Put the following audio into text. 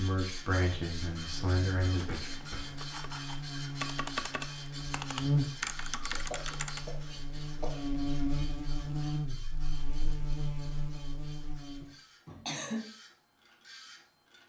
merged branches and slender individuals.